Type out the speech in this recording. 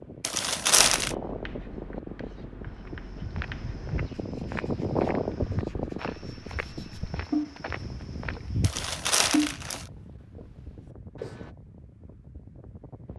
(no speech)